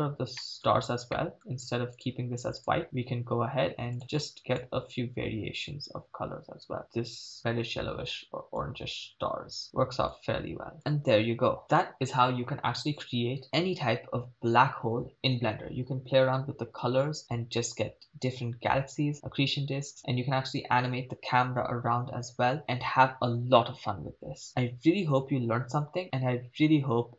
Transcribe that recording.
of the stars as well. Instead of keeping this as white, we can go ahead and just get a few variations of colors as well. This reddish, yellowish, or orangish stars works out fairly well. And there you go. That is how you can actually create any type of black hole in Blender. You can play around with the colors and just get different galaxies, accretion disks, and you can actually animate the camera around as well and have a lot of fun with this. I really hope you learned something, and I really hope